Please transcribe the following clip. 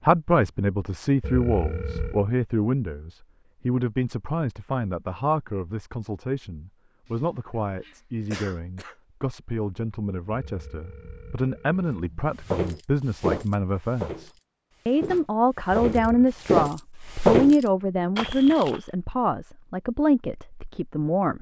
Had Bryce been able to see through walls or hear through windows, he would have been surprised to find that the Harker of this consultation was not the quiet, easygoing, gossipy old gentleman of Wrychester, but an eminently practical and businesslike man of affairs. Made them all cuddle down in the straw, pulling it over them with her nose and paws like a blanket to keep them warm.